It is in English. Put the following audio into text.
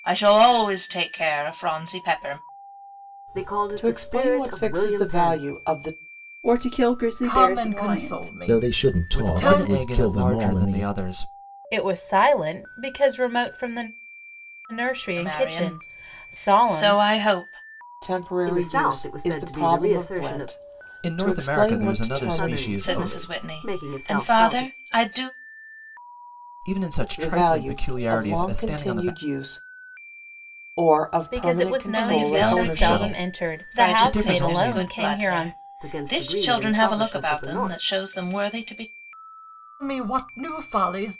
I shall always take care of Phronsie Pepper." They called it to explain what fixes the value of the, or to kill grizzly bears and lions, though they shouldn't talk, it would kill them larger than the others. It was silent because remote from the nursery and kitchen. Solemn. So I hope. Temporary use is the problem of Flint. In North America, there's another species, said Mrs. Whitney. And Father, I do. Even in such trifling peculiarities as standing on the back use, or of because it was known the visitors seldom entered. The housemaid alone came here on. These children have a look about them that shows them worthy to be. Me what new follies